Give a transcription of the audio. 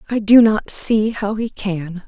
I do not see how he can.